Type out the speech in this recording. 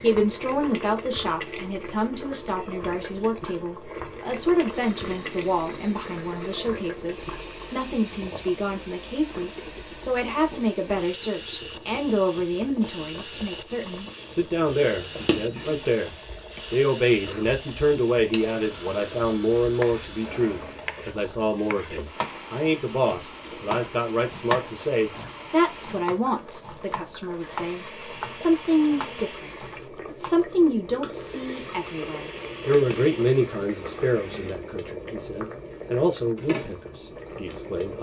He had been strolling about the shop, and had come to a stop near Darcy's work table, a sort of bench against the wall, and behind one of the show cases. Nothing seems to be gone from the cases, though I'd have to make a better search, and go over the inventory, to make certain. "Sit down there," he said, "right there." They obeyed, and as he turned away he added what I found more and more to be true as I saw more of him. "I ain't the boss, but I's got right smart to say." "That's what I want," the customer would say. "Something different. Something you don't see everywhere." "There are a great many kinds of sparrows in that country," he said. "And also woodpeckers," he explained.